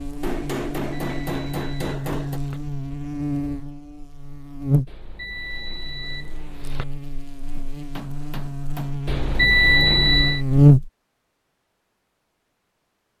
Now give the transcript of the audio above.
(no speech)